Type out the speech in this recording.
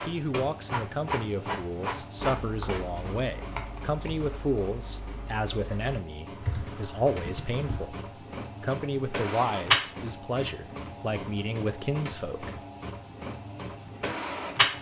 He who walks in the company of fools suffers a long way. Company with fools, as with an enemy, is always painful. Company with the wise is pleasure, like meeting with kinsfolk.